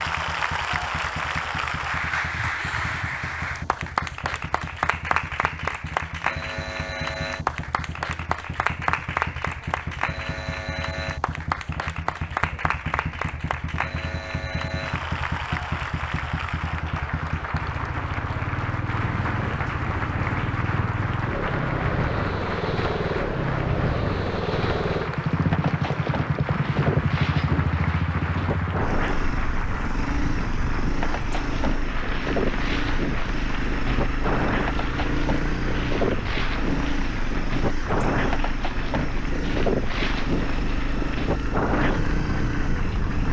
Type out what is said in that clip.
(no speech)